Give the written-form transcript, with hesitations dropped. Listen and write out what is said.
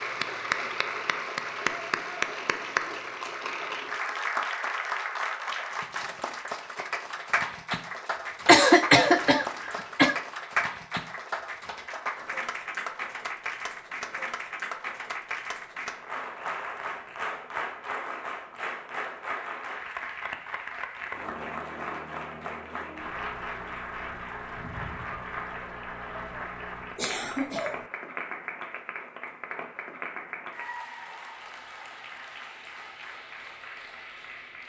(no speech)